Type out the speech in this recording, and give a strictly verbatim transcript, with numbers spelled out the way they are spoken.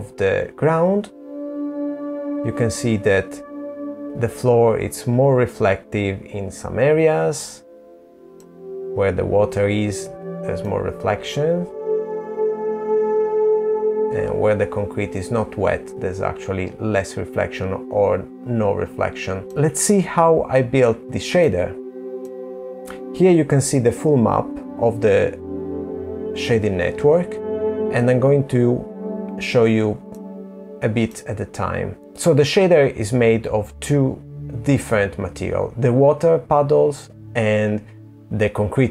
of the ground. You can see that the floor is more reflective in some areas. Where the water is, there's more reflection. And where the concrete is not wet, there's actually less reflection or no reflection. Let's see how I built the shader. Here you can see the full map of the shading network, and I'm going to show you a bit at a time. So the shader is made of two different materials, the water puddles and the concrete